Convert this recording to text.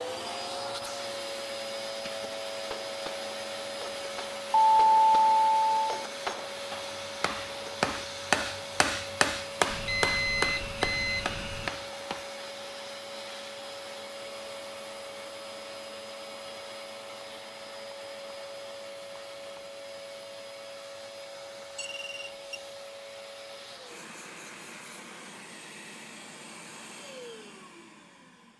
(no speech)